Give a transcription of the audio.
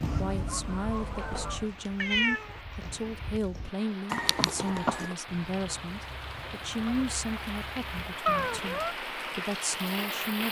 The quiet smile of the astute young woman had told Hale plainly, and somewhat to his embarrassment, that she knew something had happened between the two. With that smile she never